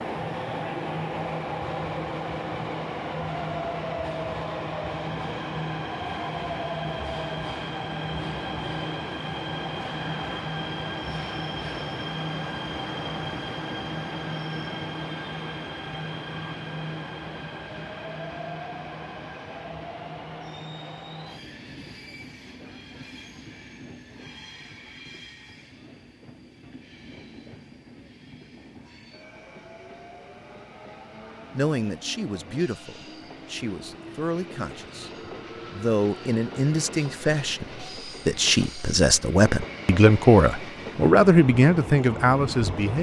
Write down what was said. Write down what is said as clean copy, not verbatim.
Knowing that she was beautiful, she was thoroughly conscious, though in an indistinct fashion, that she possessed a weapon. Glencora, or rather he began to think of Alice's behavior